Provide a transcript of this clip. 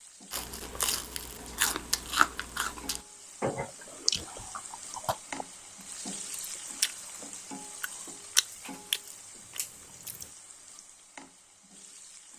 (no speech)